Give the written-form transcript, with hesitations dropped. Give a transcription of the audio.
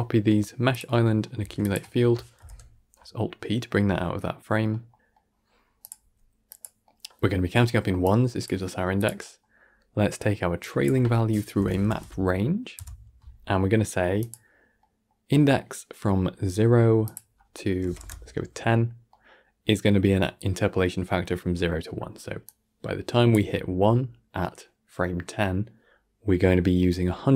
copy these mesh island and accumulate field. Let's Alt-P to bring that out of that frame. We're going to be counting up in ones. This gives us our index. Let's take our trailing value through a map range. And we're going to say index from 0 to, let's go with 10, is going to be an interpolation factor from 0 to 1. So by the time we hit 1 at frame 10, we're going to be using 100